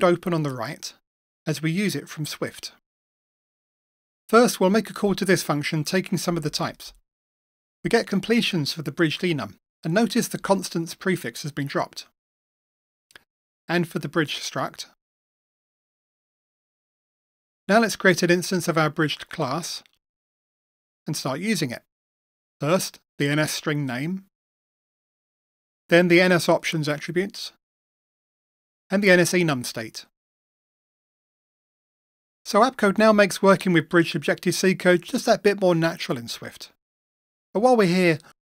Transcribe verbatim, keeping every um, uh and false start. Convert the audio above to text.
open on the right, as we use it from Swift. First, we'll make a call to this function taking some of the types. We get completions for the bridged enum, and notice the constants prefix has been dropped. And for the bridged struct. Now let's create an instance of our bridged class and start using it. First, the N S string name, then the N S options attributes, and the N S enum state. So AppCode now makes working with bridged Objective-C code just that bit more natural in Swift. But while we're here,